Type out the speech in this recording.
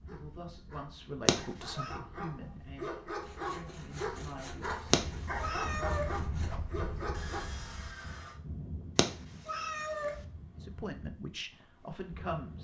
who was once relatable to something human and drinking into my disappointment, which often comes